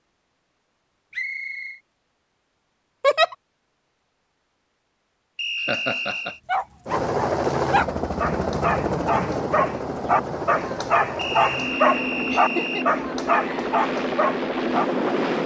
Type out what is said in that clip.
(no speech)